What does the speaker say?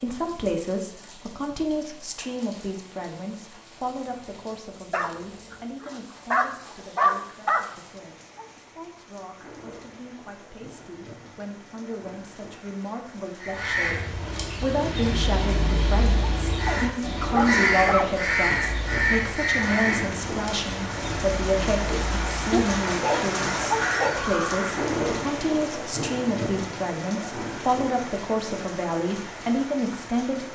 in some places a continuous stream of these fragments followed up the course of a valley and even extended to the base just of the cliff. White rock must have been quite pasty when it underwent such remarkable flexure. Without being shattered into fragments, these clumsy loggerhead cracks make such a noise and splashing that the effect is exceedingly curious. Places, a continuous stream of these fragments followed up the course of a valley and even extended